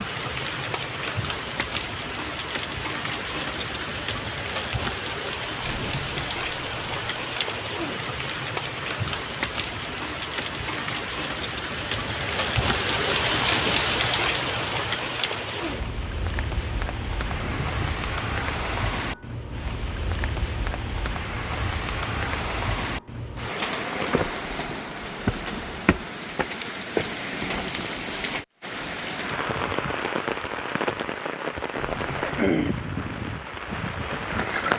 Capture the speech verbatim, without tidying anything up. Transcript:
(no speech)